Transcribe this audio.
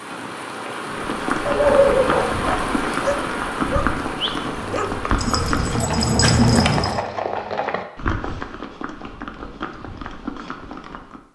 (no speech)